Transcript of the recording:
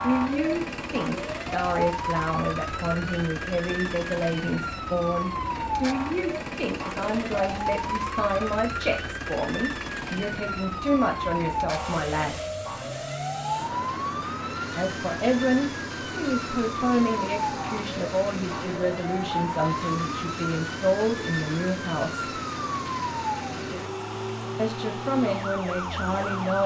Do you think Darius Lowry, that quarantine was heavy, there's a lady spawn? Do you think I'm going to let you sign my checks for me? You're taking too much on yourself, my lad. As for Edwin, he is postponing the execution of all his good resolutions until he should be installed in the new house. A gesture from Edwin made Charlie know